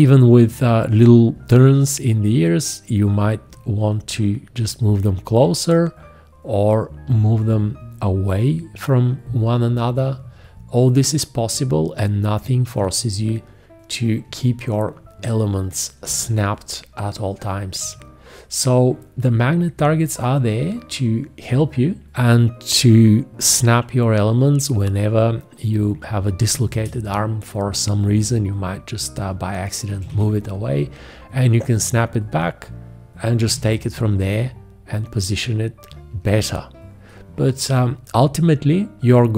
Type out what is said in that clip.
Even with little turns in the ears, you might want to just move them closer or move them away from one another. All this is possible and nothing forces you to keep your elements snapped at all times. So the magnet targets are there to help you and to snap your elements whenever you have a dislocated arm for some reason. You might just by accident move it away, and you can snap it back and just take it from there and position it better. But ultimately you're